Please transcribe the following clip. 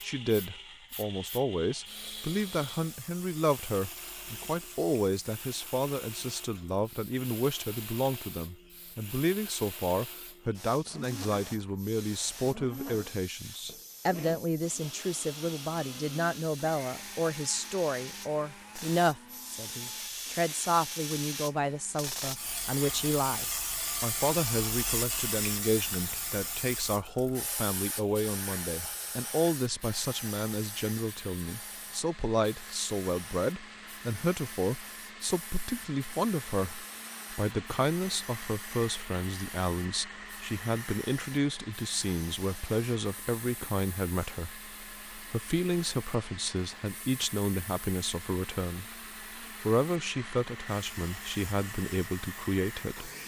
she did, almost always, believe that Henry loved her, and quite always that his father and sister loved and even wished her to belong to them, and believing so far, her doubts and anxieties were merely sportive irritations. Evidently this intrusive little body did not know Bella, or his story, or... Enough, said he. Tread softly when you go by the sofa on which he lies. My father has recollected an engagement that takes our whole family away on Monday, and all this by such a man as General Tilney, so polite, so well-bred, and heretofore so particularly fond of her. By the kindness of her first friends, the Allens, she had been introduced into scenes where pleasures of every kind had met her. Her feelings, her preferences, had each known the happiness of a return. Wherever she felt attachment, she had been able to create it.